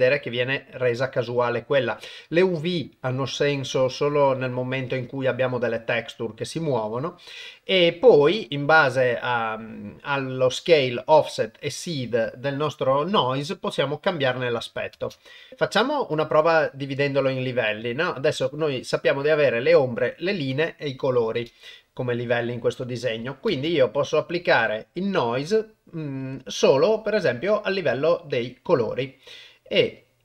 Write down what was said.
che viene resa casuale quella. Le UV hanno senso solo nel momento in cui abbiamo delle texture che si muovono, e poi in base allo scale, offset e seed del nostro noise possiamo cambiarne l'aspetto. Facciamo una prova dividendolo in livelli, no? Adesso noi sappiamo di avere le ombre, le linee e i colori come livelli in questo disegno, quindi io posso applicare il noise solo per esempio a livello dei colori, e